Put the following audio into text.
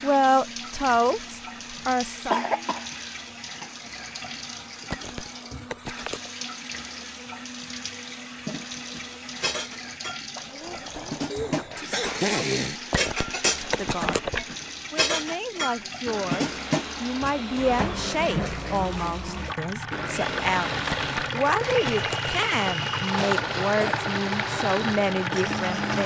Well, toads are some. To the garden. With a name like yours, you might be a shade almost. Yes. So, Alice, why do you can make words mean so many different things?